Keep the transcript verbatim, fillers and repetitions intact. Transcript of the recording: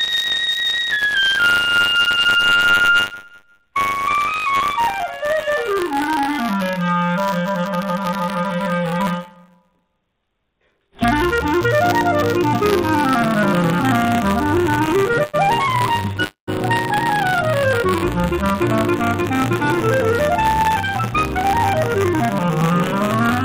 (no speech)